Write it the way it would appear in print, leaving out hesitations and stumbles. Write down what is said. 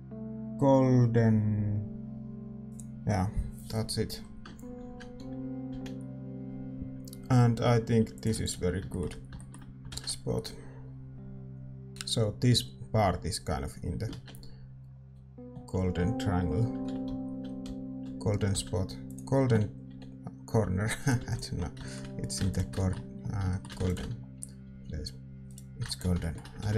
golden. Yeah, that's it. And I think this is very good spot. So this part is kind of in the golden triangle, golden spot, golden corner. I don't know, it's in the golden place. It's golden.